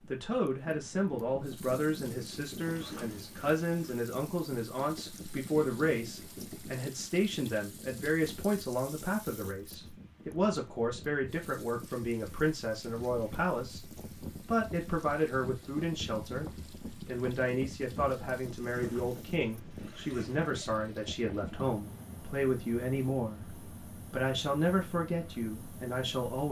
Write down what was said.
The toad had assembled all his brothers and his sisters and his cousins and his uncles and his aunts before the race, and had stationed them at various points along the path of the race. It was, of course, very different work from being a princess in a royal palace, but it provided her with food and shelter, and when Dionysia thought of having to marry the old king, she was never sorry that she had left home. Play with you any more, but I shall never forget you, and I shall always